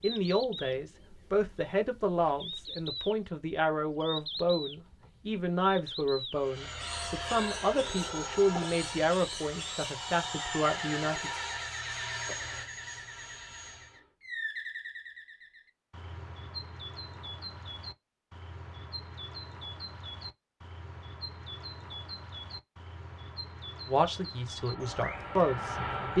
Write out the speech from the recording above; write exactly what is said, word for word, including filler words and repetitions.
In the old days, both the head of the lance and the point of the arrow were of bone. Even knives were of bone, but some other people surely made the arrow points that are scattered throughout the United States. Watch the geese till it was dark. Close.